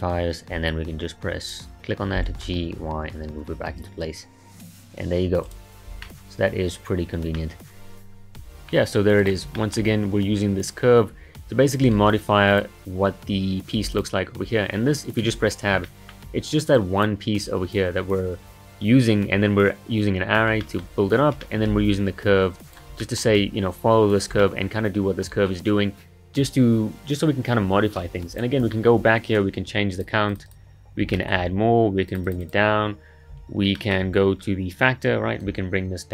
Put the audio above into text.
tires, and then we can just click on that, G, Y, and then move it back into place. And there you go. So that is pretty convenient. Yeah, so there it is. Once again, we're using this curve to basically modify what the piece looks like over here. And this, if you just press tab, it's just that one piece over here that we're using, and then we're using an array to build it up, and then we're using the curve just to say, you know, follow this curve and kind of do what this curve is doing, just so we can kind of modify things. And again, we can go back here, we can change the count, we can add more, we can bring it down, we can go to the factor, right? We can bring this